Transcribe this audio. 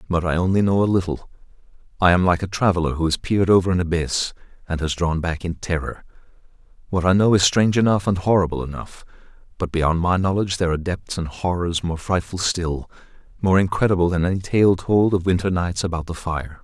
but I only know a little. I am like a traveller who has peered over an abyss and has drawn back in terror. What I know is strange enough and horrible enough, but beyond my knowledge there are depths and horrors more frightful still, more incredible than any tale told of winter nights about the fire.